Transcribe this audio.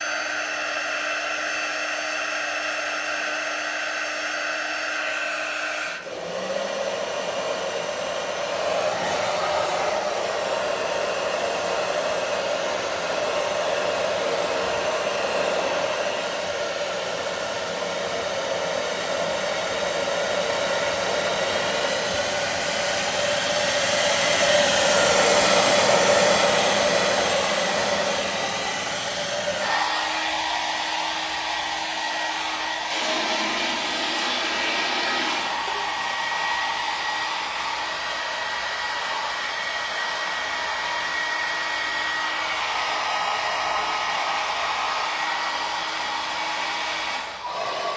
(no speech)